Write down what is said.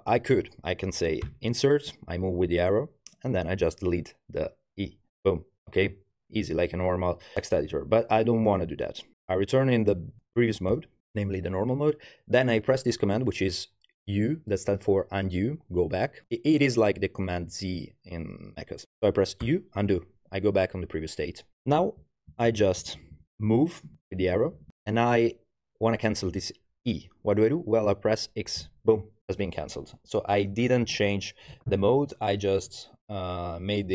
I can say insert, I move with the arrow, and then I just delete the E. Boom. Okay, easy, like a normal text editor, but I don't want to do that. I return in the previous mode, namely the normal mode. Then I press this command, which is U, that stands for undo, go back. It is like the command Z in macOS. So I press U, undo. I go back on the previous state. Now I just move with the arrow, and I want to cancel this E. What do? Well, I press X. Boom, has been cancelled. So I didn't change the mode. I just made